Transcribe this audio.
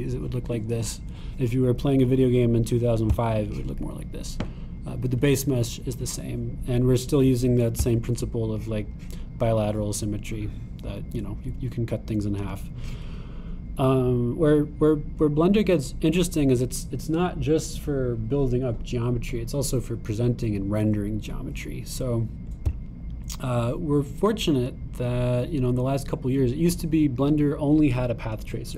It would look like this. If you were playing a video game in 2005, it would look more like this. But the base mesh is the same, and we're still using that same principle of like bilateral symmetry that you can cut things in half. Where Blender gets interesting is it's not just for building up geometry; it's also for presenting and rendering geometry. So we're fortunate that in the last couple years, it used to be Blender only had a path tracer.